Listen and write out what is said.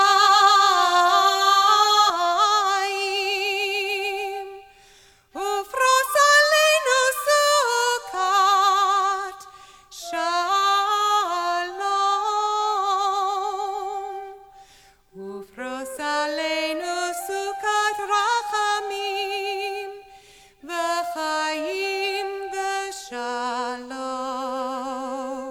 (no speech)